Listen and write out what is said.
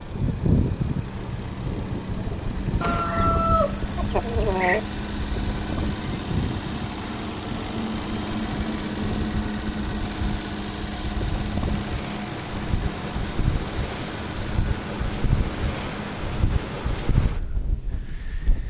(no speech)